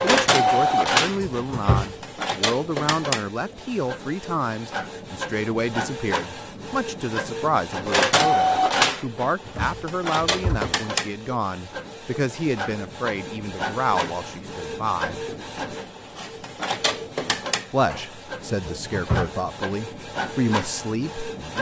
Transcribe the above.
This gave Dorothy a friendly little nod, whirled around on her left heel 3 times, and straightway disappeared, much to the surprise of little Toto, who barked after her loudly enough when she had gone, because he had been afraid even to growl while she stood by. "Flesh," said the Scarecrow thoughtfully, "for you must sleep,